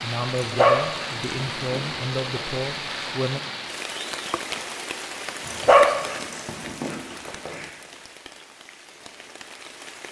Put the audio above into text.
numbers given, the inflow, end of the port, when